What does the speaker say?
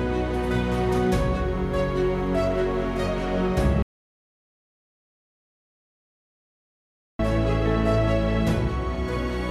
(no speech)